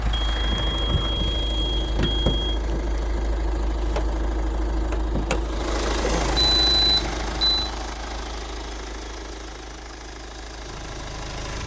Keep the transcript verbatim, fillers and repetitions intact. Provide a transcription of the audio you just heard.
(no speech)